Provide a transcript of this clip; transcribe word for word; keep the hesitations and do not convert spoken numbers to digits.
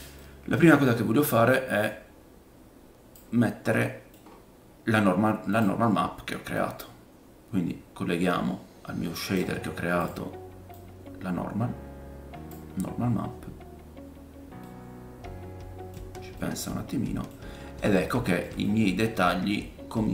La prima cosa che voglio fare è mettere la normal, la normal map che ho creato. Quindi colleghiamo al mio shader che ho creato la normal, normal map. Ci pensa un attimino ed ecco che i miei dettagli